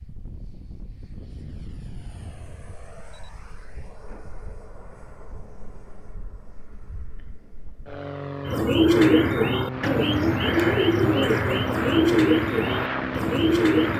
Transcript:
(no speech)